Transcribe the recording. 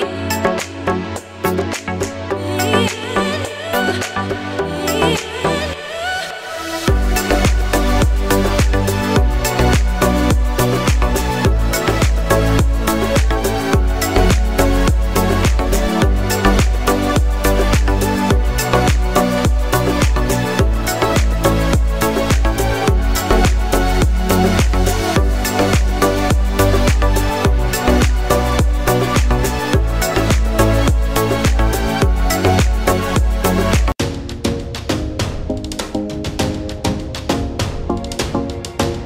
(no speech)